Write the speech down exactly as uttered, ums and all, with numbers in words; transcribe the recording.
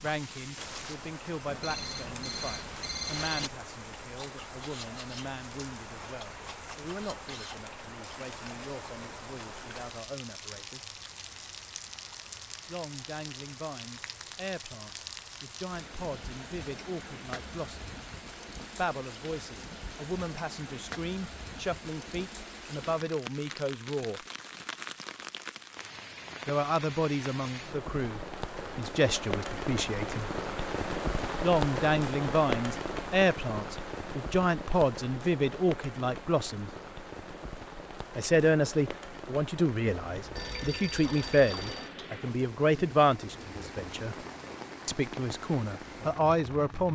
Rankin, who had been killed by Blackstone in the fight. A man passenger killed, a woman and a man wounded as well. But we were not foolish enough to leave Greater New York on its voyage without our own apparatus. Long dangling vines, air plants, with giant pods in vivid orchid-like blossom. Babble of voices, a woman passenger's scream, shuffling feet, and above it all Miko's roar. There were other bodies among the crew. His gesture was depreciating. Long dangling vines, air plants, with giant pods and vivid orchid-like blossoms. I said earnestly, I want you to realize that if you treat me fairly, I can be of great advantage to this venture. Conspicuous corner. Her eyes were upon